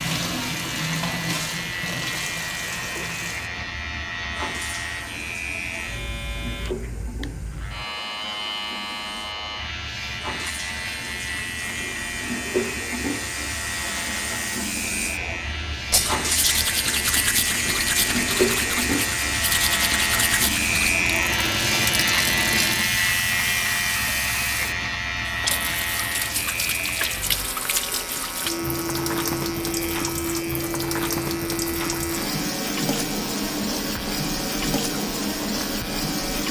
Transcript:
(no speech)